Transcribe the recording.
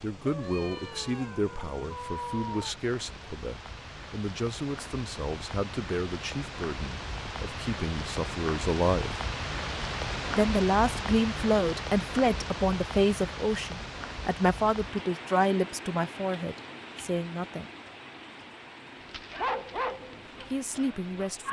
Their goodwill exceeded their power, for food was scarce in Quebec, and the Jesuits themselves had to bear the chief burden of keeping the sufferers alive. Then the last gleam flowed and fled upon the face of ocean, and my father put his dry lips to my forehead, saying nothing. He is sleeping restfully.